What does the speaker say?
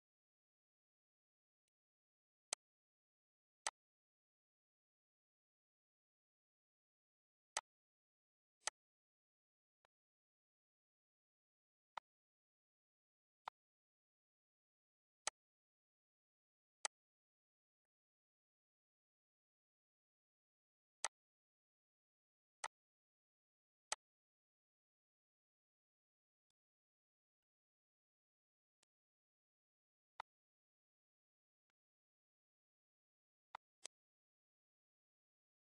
(no speech)